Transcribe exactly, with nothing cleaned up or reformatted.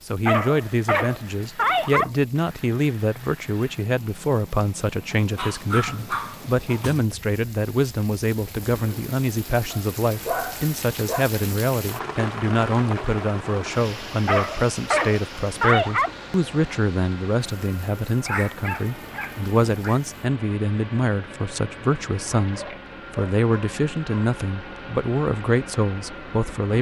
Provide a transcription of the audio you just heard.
So he enjoyed these advantages, yet did not he leave that virtue which he had before upon such a change of his condition, but he demonstrated that wisdom was able to govern the uneasy passions of life, in such as have it in reality, and do not only put it on for a show, under a present state of prosperity. He was richer than the rest of the inhabitants of that country, and was at once envied and admired for such virtuous sons, for they were deficient in nothing, but were of great souls, both for labor